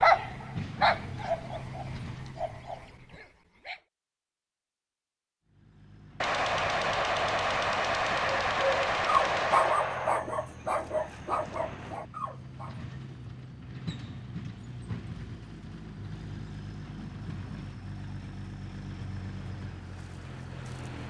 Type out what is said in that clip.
(no speech)